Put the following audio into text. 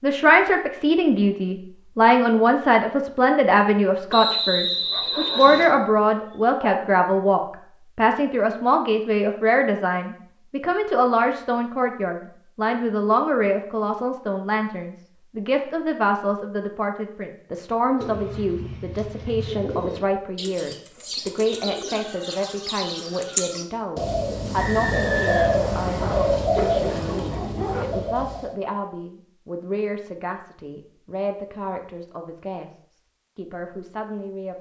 The shrines are of exceeding beauty, lying on one side of a splendid avenue of Scotch firs, which border a broad, well kept gravel walk. Passing through a small gateway of rare design, we come into a large stone courtyard, lined with a long array of colossal stone lanterns, the gift of the vassals of the departed prince. The storms of his youth, the dissipation of his riper years, the great excesses of every kind in which he had indulged, had not impaired his iron constitution in the least. It was thus that the abbé, with rare sagacity, read the characters of his guests. The housekeeper, who suddenly reappeared,